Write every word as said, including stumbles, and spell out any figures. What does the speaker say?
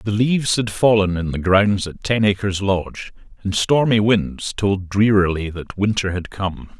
The leaves had fallen in the grounds at Ten Acres Lodge, and stormy winds told drearily that winter had come.